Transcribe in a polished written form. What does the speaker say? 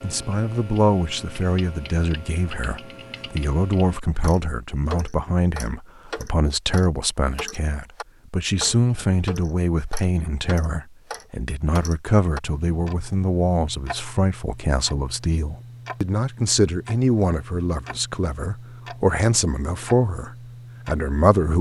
In spite of the blow which the fairy of the desert gave her, the yellow dwarf compelled her to mount behind him upon his terrible Spanish cat. But she soon fainted away with pain and terror, and did not recover till they were within the walls of his frightful castle of steel. She did not consider any one of her lovers clever or handsome enough for her, and her mother, who